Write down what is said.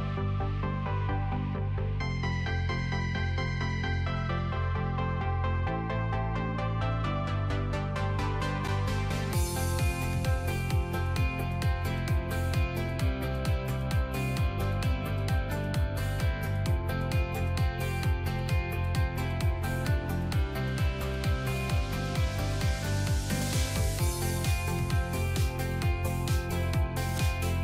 (no speech)